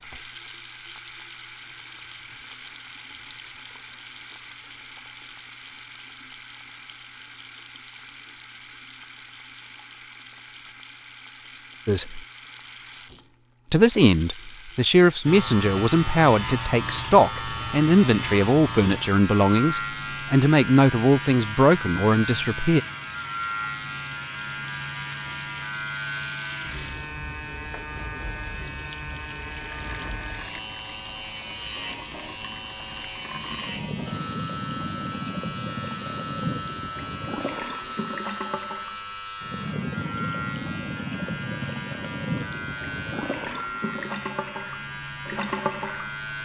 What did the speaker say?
To this end, the sheriff's messenger was empowered to take stock and inventory of all furniture and belongings, and to make note of all things broken or in disrepair.